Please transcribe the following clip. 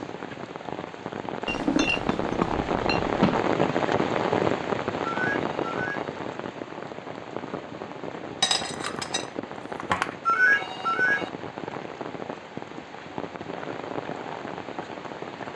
(no speech)